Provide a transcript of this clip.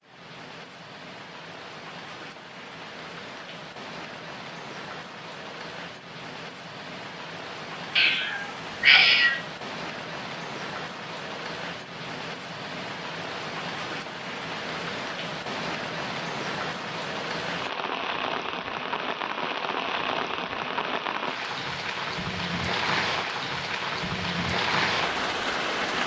(no speech)